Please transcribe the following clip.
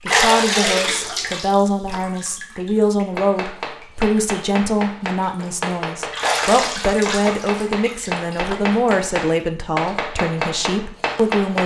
The sound of the horse, the bells on the harness, the wheels on the road, produced a gentle, monotonous noise. "Well, better wed over the Nixon than over the moor," said Laban Tall, turning his sheep.